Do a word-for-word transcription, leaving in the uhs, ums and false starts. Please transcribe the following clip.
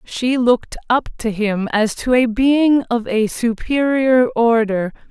She looked up to him as to a being of a superior order,